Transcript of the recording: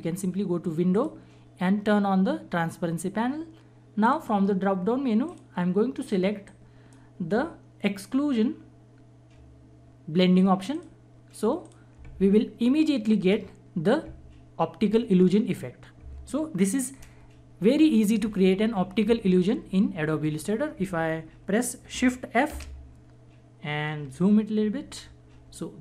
You can simply go to window and turn on the transparency panel. Now from the drop down menu, I'm going to select the exclusion blending option. So we will immediately get the optical illusion effect. So this is very easy to create an optical illusion in Adobe Illustrator. If I press Shift F and zoom it a little bit, so